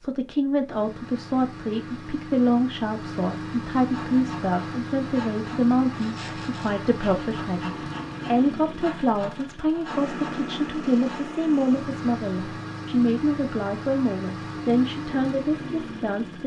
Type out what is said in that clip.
So the king went out to the sword tree and picked a long sharp sword and tied it to his belt and went away to the mountains to find the purple dragon. Annie dropped her flowers and sprang across the kitchen to him at the same moment as Marilla. She made no reply for a moment. Then she turned a listless glance to